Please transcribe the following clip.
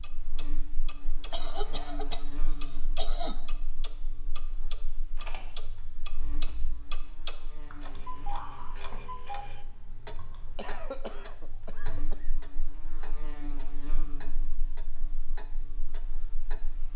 (no speech)